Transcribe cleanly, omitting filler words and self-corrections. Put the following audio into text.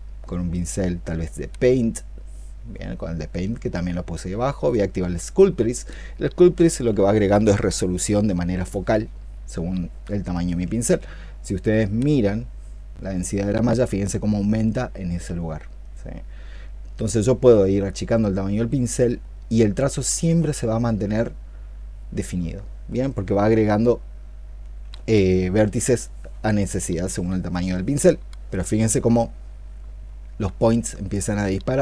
con un pincel tal vez de Paint. Bien, con el de Paint, que también lo puse debajo. Voy a activar el Sculptris. El Sculptris lo que va agregando es resolución de manera focal según el tamaño de mi pincel. Si ustedes miran la densidad de la malla, fíjense cómo aumenta en ese lugar, ¿sí? Entonces yo puedo ir achicando el tamaño del pincel y el trazo siempre se va a mantener definido, bien, porque va agregando vértices a necesidad según el tamaño del pincel. Pero fíjense cómo los points empiezan a disparar.